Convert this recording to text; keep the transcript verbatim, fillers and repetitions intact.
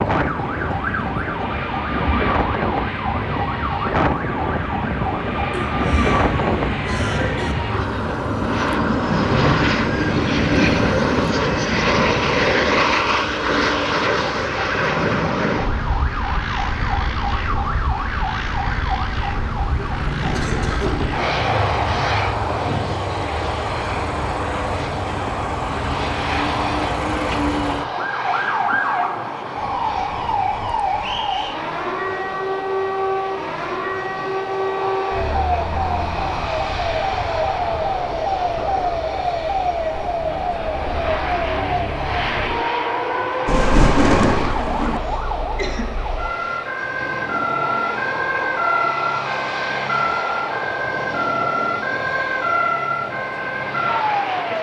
(no speech)